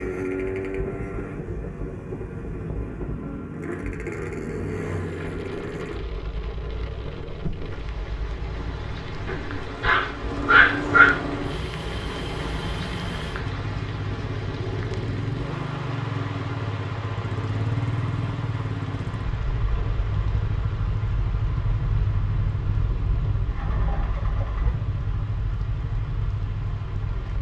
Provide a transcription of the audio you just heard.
(no speech)